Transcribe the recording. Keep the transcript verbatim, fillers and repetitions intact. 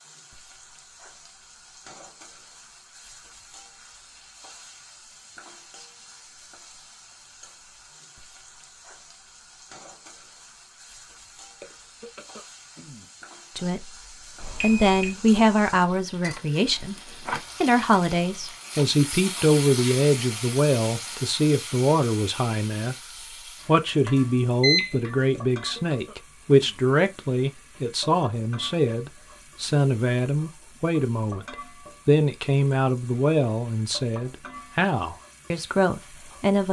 To it. And then we have our hours of recreation and our holidays. As he peeped over the edge of the well to see if the water was high enough, what should he behold but a great big snake, which directly it saw him said, "Son of Adam, wait a moment." Then it came out of the well and said, "How?" There's growth, and of